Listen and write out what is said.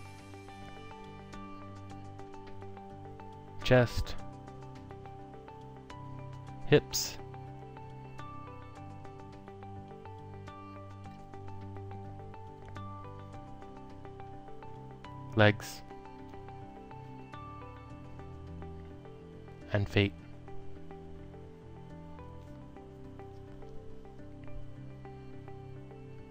chest, hips, legs, and feet.